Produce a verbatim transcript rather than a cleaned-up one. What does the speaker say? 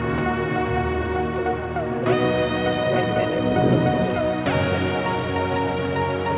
(no speech)